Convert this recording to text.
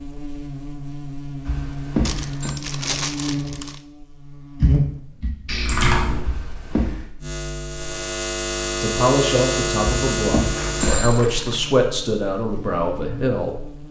To polish off the top of a block, or how much the sweat stood out on the brow of a hill,